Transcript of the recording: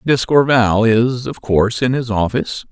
D'Escorval is, of course, in his office.